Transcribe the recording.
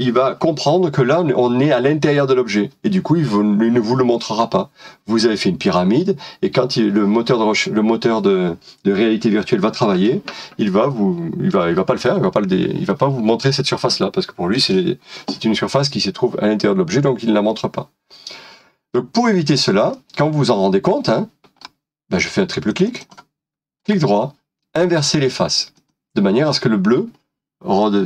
il va comprendre que là, on est à l'intérieur de l'objet. Et du coup, il ne vous le montrera pas. Vous avez fait une pyramide, et quand le moteur de réalité virtuelle va travailler, il va pas le faire, il va pas vous montrer cette surface-là, parce que pour lui, c'est une surface qui se trouve à l'intérieur de l'objet, donc il ne la montre pas. Donc pour éviter cela, quand vous vous en rendez compte, hein, ben je fais un triple clic, clic droit, inverser les faces, de manière à ce que le bleu